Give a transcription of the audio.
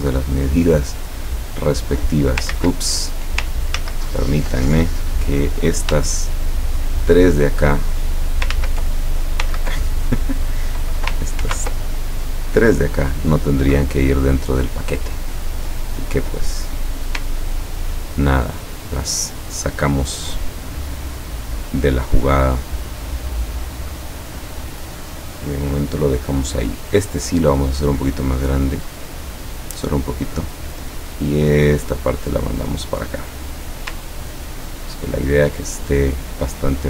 de las medidas respectivas. Permítanme que estas 3 de acá, estas 3 de acá no tendrían que ir dentro del paquete, así que pues nada, las sacamos de la jugada. De momento lo dejamos ahí. Este sí lo vamos a hacer un poquito más grande, solo un poquito, y esta parte la mandamos para acá. La idea es que esté bastante